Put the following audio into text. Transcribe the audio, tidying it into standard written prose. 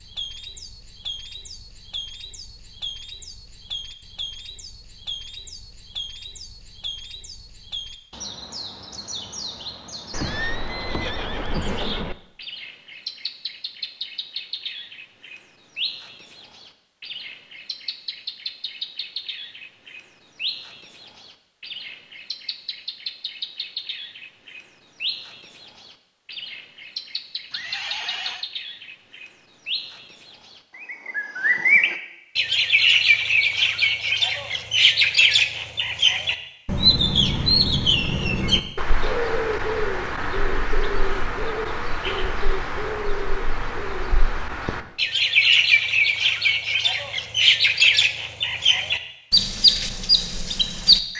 (no speech)